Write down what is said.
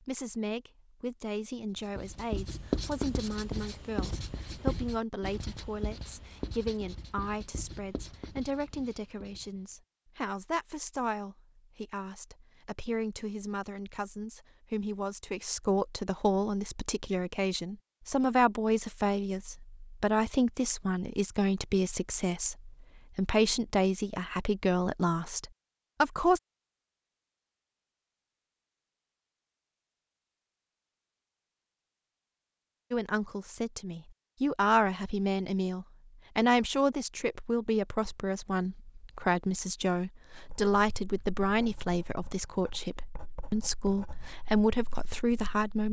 Mrs. Meg, with Daisy and Joe as aides, was in demand among the girls, helping on belated toilets, giving an eye to spreads, and directing the decorations. "How's that for style?" he asked, appearing to his mother and cousins, whom he was to escort to the hall on this particular occasion. "Some of our boys are failures, but I think this one is going to be a success, and patient Daisy a happy girl at last." "Of course you and Uncle said to me, 'You are a happy man, Emile, and I am sure this trip will be a prosperous one,'" cried Mrs. Joe, delighted with the briny flavour of this courtship in school, and would have got through the hard moments.